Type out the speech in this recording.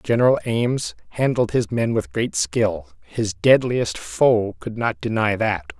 General Ames handled his men with great skill. His deadliest foe could not deny that.